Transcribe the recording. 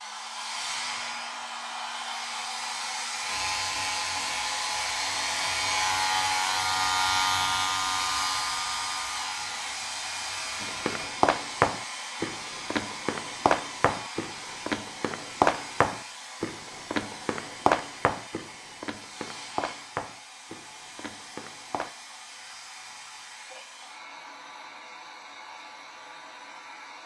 (no speech)